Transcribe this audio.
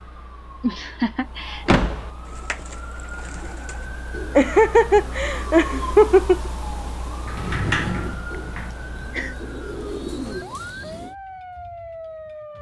(no speech)